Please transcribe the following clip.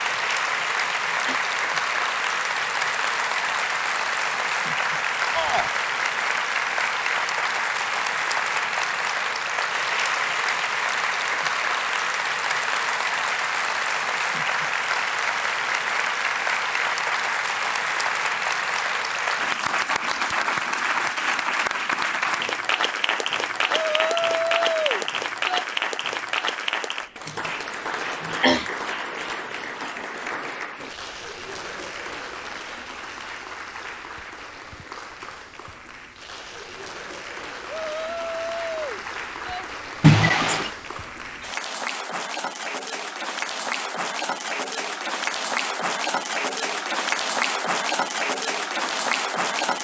(no speech)